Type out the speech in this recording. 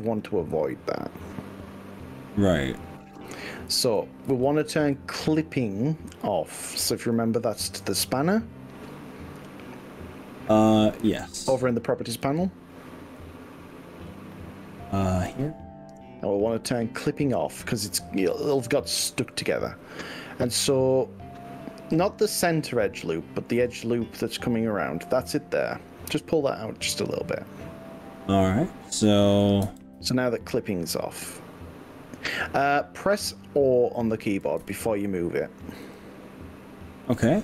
want to avoid that. Right. So we want to turn clipping off. So if you remember, that's the spanner. Yes. Over in the properties panel. Here. And we want to turn clipping off because it'll got stuck together. And so, not the center edge loop, but the edge loop that's coming around. That's it there. Just pull that out just a little bit. All right. So now that clipping's off. Press O on the keyboard before you move it. Okay.